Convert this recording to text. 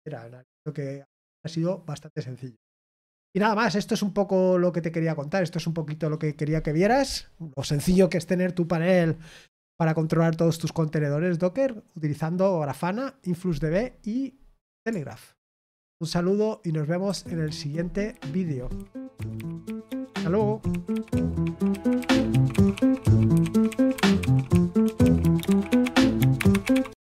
Creo que ha sido bastante sencillo. Y nada más, esto es un poco lo que te quería contar, esto es un poquito lo que quería que vieras, lo sencillo que es tener tu panel para controlar todos tus contenedores Docker utilizando Grafana, InfluxDB y Telegraph. Un saludo y nos vemos en el siguiente vídeo. Hasta luego.